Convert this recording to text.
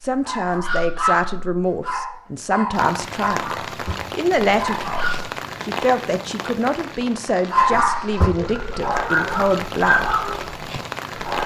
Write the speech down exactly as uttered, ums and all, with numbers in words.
Sometimes they excited remorse, and sometimes triumph. In the latter case, she felt that she could not have been so justly vindictive in cold blood.